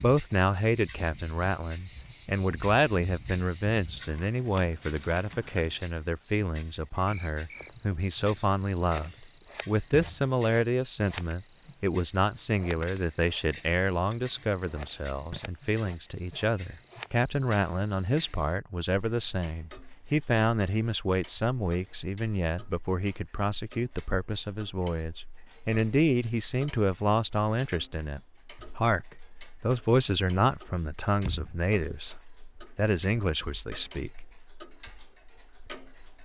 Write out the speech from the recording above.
Both now hated Captain Rattlin, and would gladly have been revenged in any way for the gratification of their feelings upon her whom he so fondly loved. With this similarity of sentiment, it was not singular that they should ere long discover themselves in feelings to each other. Captain Rattlin, on his part, was ever the same. He found that he must wait some weeks even yet before he could prosecute the purpose of his voyage, and indeed he seemed to have lost all interest in it. Hark! Those voices are not from the tongues of natives. That is English which they speak.